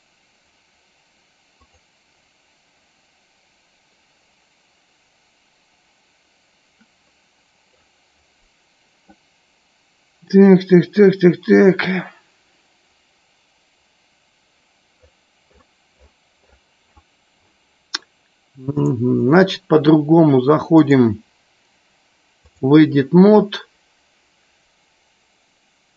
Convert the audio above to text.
Так. Значит, по-другому заходим в Edit Mode.